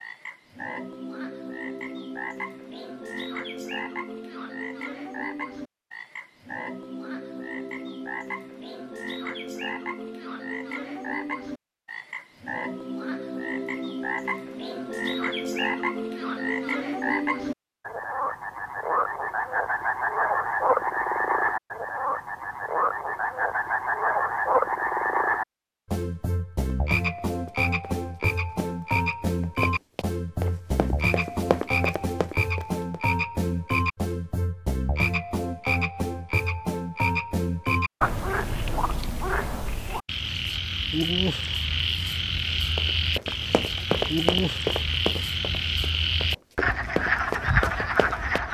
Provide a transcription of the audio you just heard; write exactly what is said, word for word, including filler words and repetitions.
Uh. Uh.